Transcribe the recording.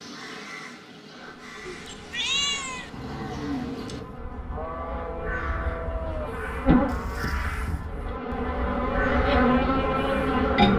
(no speech)